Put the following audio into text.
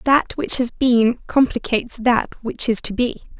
That which has been complicates that which is to be.